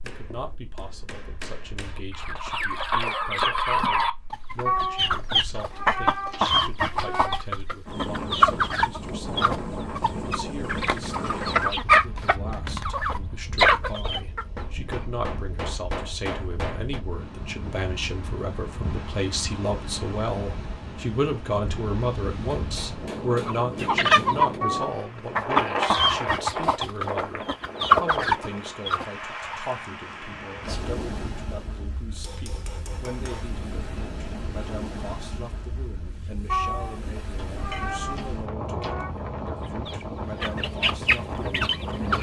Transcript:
It could not be possible that such an engagement should be appealed by her father, nor could she bring herself to think that she could be quite contented with the lot of such Mr. Simon was here with his slave like with the last, and wished her goodbye. She could not bring herself to say to him any word that should banish him forever from the place he loved so well. She would have gone to her mother at once, were it not that she could not resolve what words she would speak to her mother. How would things go if I took to talking to people instead of to that who speak? When they leave the village, Madame Voss left the room, and Michel and Adrian were soon alone together. The fruit, Madame Voss left the room.